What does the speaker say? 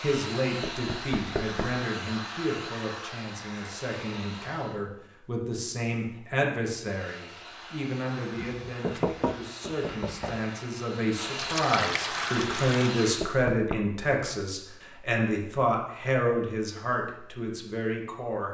His late defeat had rendered him fearful of chancing a second encounter with the same adversary, even under the advantageous circumstances of a surprise, who claimed his credit in Texas, and the thought harrowed his heart to its very core.